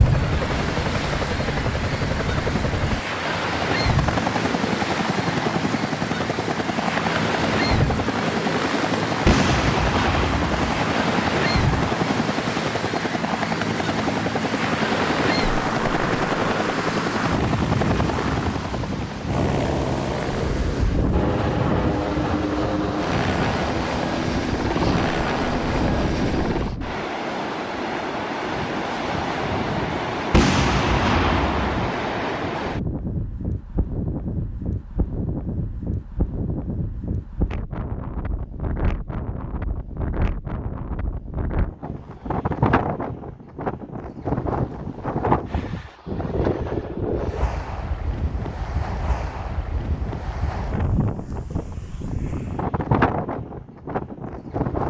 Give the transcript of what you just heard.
(no speech)